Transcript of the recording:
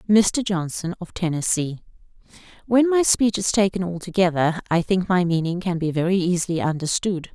Mr. Johnson of Tennessee. When my speech is taken altogether, I think my meaning can be very easily understood.